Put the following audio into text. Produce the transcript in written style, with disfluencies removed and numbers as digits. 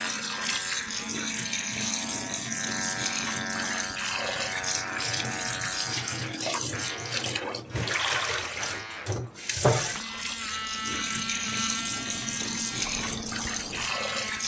(no speech)